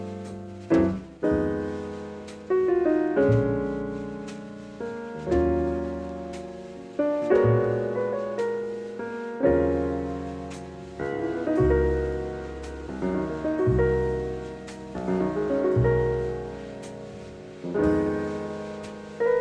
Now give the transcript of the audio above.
(no speech)